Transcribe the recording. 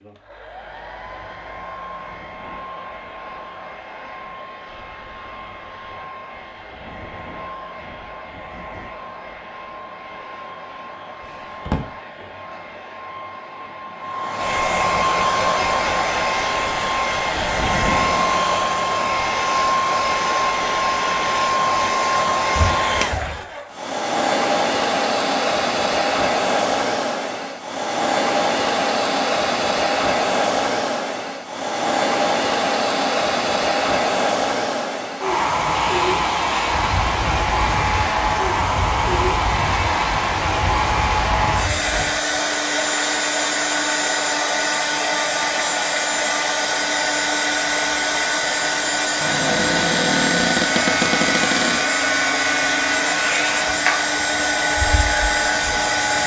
(no speech)